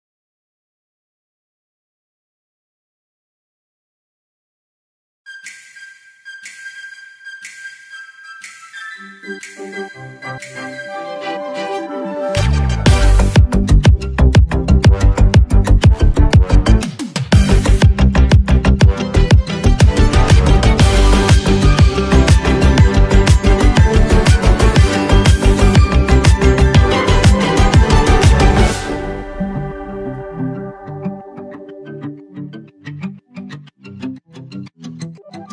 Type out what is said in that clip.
(no speech)